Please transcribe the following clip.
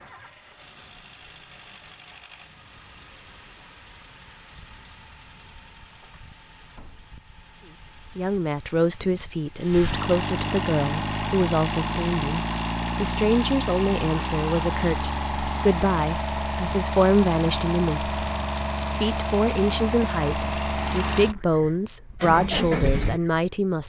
Young Matt rose to his feet and moved closer to the girl, who was also standing. The stranger's only answer was a curt goodbye as his form vanished in the mist. Feet 4 inches in height, with big bones, broad shoulders, and mighty muscles.